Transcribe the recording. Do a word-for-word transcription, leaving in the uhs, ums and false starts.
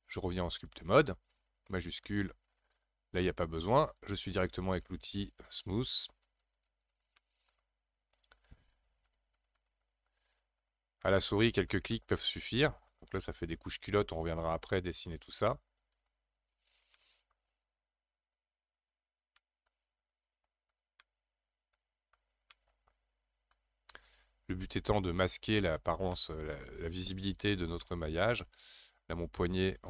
Je reviens en Sculpt Mode, majuscule, là il n'y a pas besoin, je suis directement avec l'outil Smooth. À la souris, quelques clics peuvent suffire. Donc là ça fait des couches culottes, on reviendra après dessiner tout ça. Le but étant de masquer l'apparence, la, la visibilité de notre maillage. Là, mon poignet,